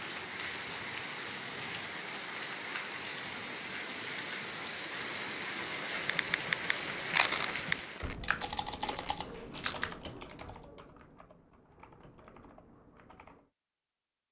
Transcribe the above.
(no speech)